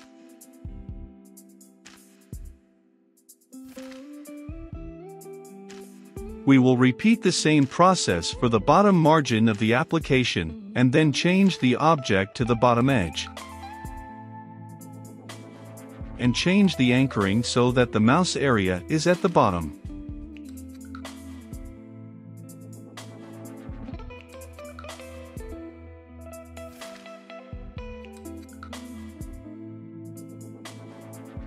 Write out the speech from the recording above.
We will repeat the same process for the bottom margin of the application, and then change the object to the bottom edge. And change the anchoring so that the mouse area is at the bottom.